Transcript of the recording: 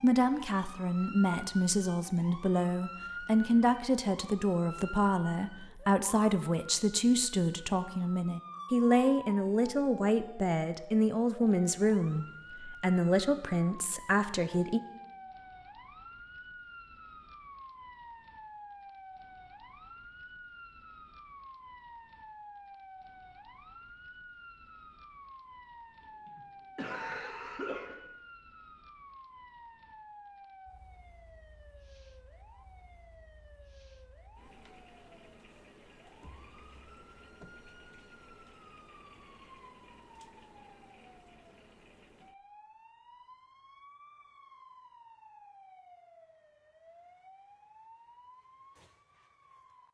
Madame Catherine met Mrs. Osmond below and conducted her to the door of the parlour, outside of which the two stood talking a minute. He lay in a little white bed in the old woman's room, and the little prince, after he had eaten,